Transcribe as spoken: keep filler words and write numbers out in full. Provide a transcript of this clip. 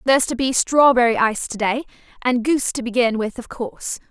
There's to be strawberry ice today, and goose to begin with, of course.